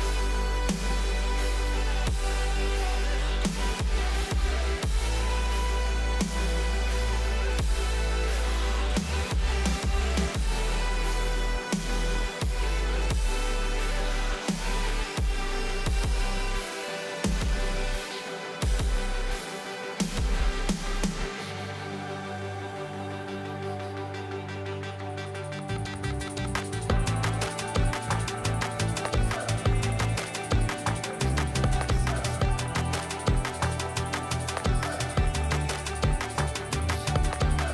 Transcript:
(no speech)